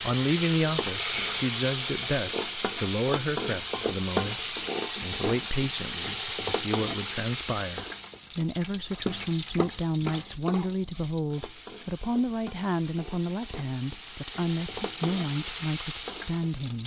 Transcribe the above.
On leaving the office, she judged it best to lower her crest for the moment and to wait patiently to see what would transpire. Then ever Sir Tristram smote down knights wonderly to behold, but upon the right hand and upon the left hand, that unnethe no knight might withstand him.